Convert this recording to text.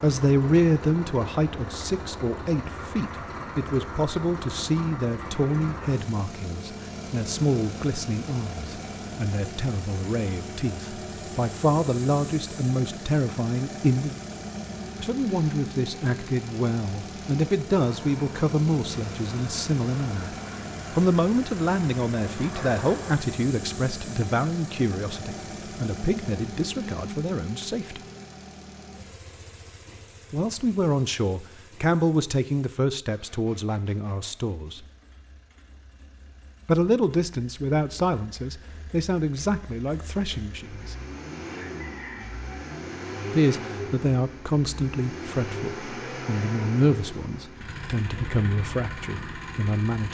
As they reared them to a height of 6 or 8 feet, it was possible to see their tawny head markings, their small glistening eyes, and their terrible array of teeth. By far the largest and most terrifying in the... I shouldn't wonder if this acted well, and if it does we will cover more sledges in a similar manner. From the moment of landing on their feet, their whole attitude expressed devouring curiosity, and a pig-headed disregard for their own safety. Whilst we were on shore, Campbell was taking the first steps towards landing our stores. At a little distance, without silencers, they sound exactly like threshing machines. It is that they are constantly fretful, and the more nervous ones tend to become refractory and unmanageable.